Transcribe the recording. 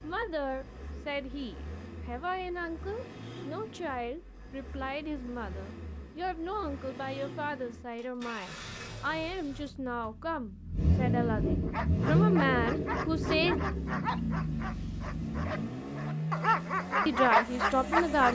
"Mother," said he, "have I an uncle?" "No, child," replied his mother. "You have no uncle by your father's side or mine." "I am just now come," said Aladdin, "from a man who says he stopped in the garden